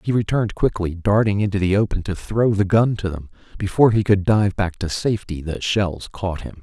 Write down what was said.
He returned quickly, darting into the open to throw the gun to them. Before he could dive back to safety, the shells caught him.